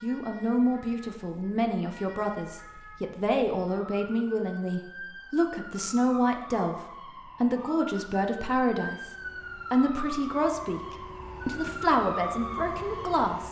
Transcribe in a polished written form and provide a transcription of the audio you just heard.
You are no more beautiful than many of your brothers, yet they all obeyed me willingly. Look at the snow-white dove, and the gorgeous bird of paradise, and the pretty grosbeak, and the flower beds and broken glass,